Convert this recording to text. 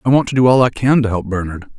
I want to do all I can to help Bernard.